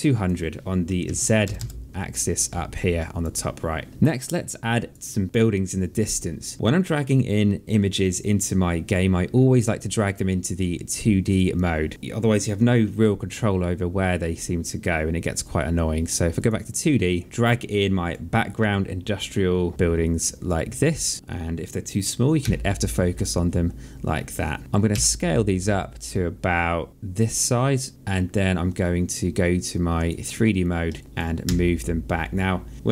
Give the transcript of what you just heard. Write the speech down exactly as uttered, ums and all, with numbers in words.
two hundred on the Z axis up here on the top right. Next, let's add some buildings in the distance. When I'm dragging in images into my game, I always like to drag them into the two D mode. Otherwise, you have no real control over where they seem to go and it gets quite annoying. So if I go back to two D, drag in my background industrial buildings like this. And if they're too small, you can hit F to focus on them like that. I'm going to scale these up to about this size. And then I'm going to go to my three D mode and move them back. Now,